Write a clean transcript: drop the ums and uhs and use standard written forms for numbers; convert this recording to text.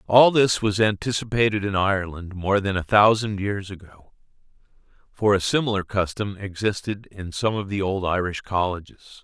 All this was anticipated in Ireland more than 1,000 years ago, for a similar custom existed in some of the old Irish colleges.